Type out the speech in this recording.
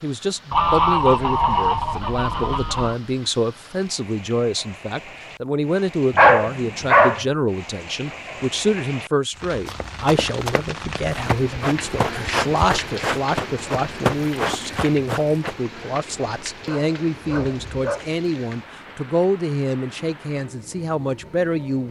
He was just bubbling over with mirth and laughed all the time, being so offensively joyous, in fact, that when he went into a car, he attracted general attention, which suited him first rate. I shall never forget how his boots went slosh when we were skinning home through cross slots. The angry feelings towards anyone to go to him and shake hands and see how much better you